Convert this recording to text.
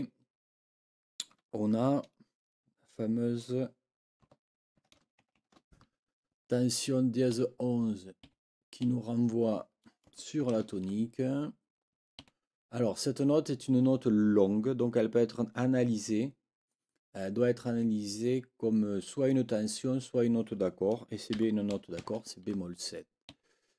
on a la fameuse tension dièse 11 qui nous renvoie sur la tonique. Alors cette note est une note longue, donc elle peut être analysée. Elle doit être analysée comme soit une tension, soit une note d'accord, et c'est bien une note d'accord, c'est bémol 7.